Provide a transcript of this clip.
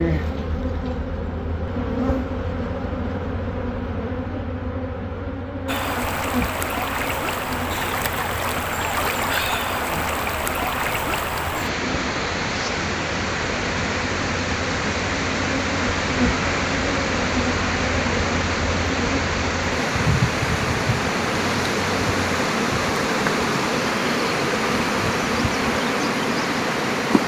(no speech)